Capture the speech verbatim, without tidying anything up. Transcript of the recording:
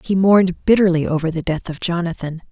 He mourned bitterly over the death of Jonathan,